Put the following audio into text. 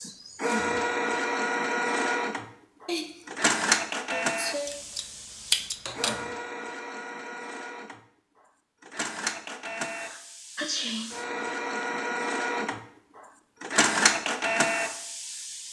(no speech)